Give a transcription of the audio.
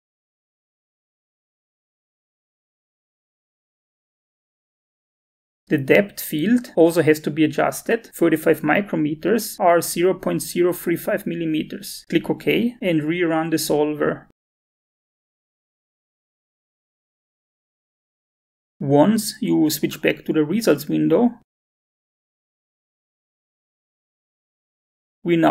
The depth field also has to be adjusted. 35 micrometers are 0.035 millimeters. Click OK and rerun the solver. 'Once you switch back to the results window, we now